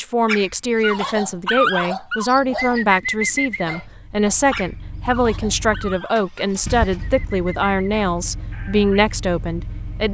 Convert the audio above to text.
formed the exterior defense of the gateway, was already thrown back to receive them, and a second, heavily constructed of oak and studded thickly with iron nails, being next opened.